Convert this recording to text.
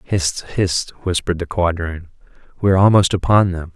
Hist, hist, whispered the quadroon. We are almost upon them.